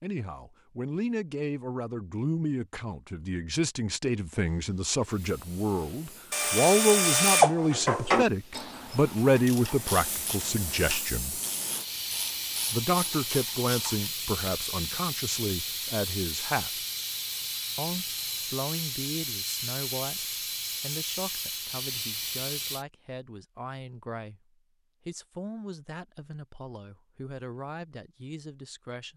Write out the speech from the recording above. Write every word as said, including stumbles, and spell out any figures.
Anyhow, when Lena gave a rather gloomy account of the existing state of things in the suffragette world, Waldo was not merely sympathetic, but ready with a practical suggestion. The doctor kept glancing, perhaps unconsciously, at his hat. Long, flowing beard was snow white, and the shock that covered his Jove-like head was iron grey. His form was that of an Apollo who had arrived at years of discretion.